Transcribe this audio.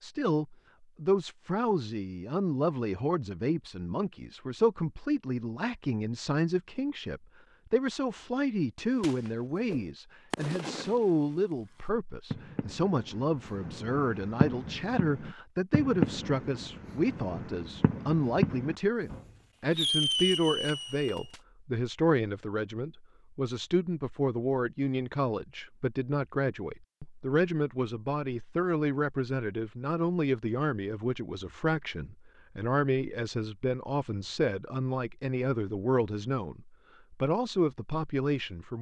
Still, those frowsy, unlovely hordes of apes and monkeys were so completely lacking in signs of kingship. They were so flighty, too, in their ways, and had so little purpose, and so much love for absurd and idle chatter, that they would have struck us, we thought, as unlikely material. Adjutant Theodore F. Vail, the historian of the regiment, was a student before the war at Union College, but did not graduate. The regiment was a body thoroughly representative not only of the Army of which it was a fraction, an army, as has been often said, unlike any other the world has known, but also of the population from